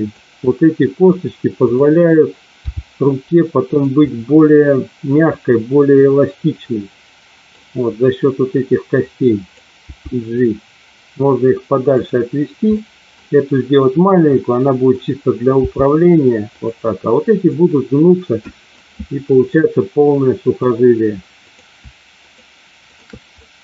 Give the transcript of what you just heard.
Вот эти косточки позволяют руке потом быть более мягкой, более эластичной. Вот, за счет вот этих костей. Здесь. Можно их подальше отвести. Эту сделать маленькую, она будет чисто для управления. Вот так. А вот эти будут гнуться. И получается полное сухожилие.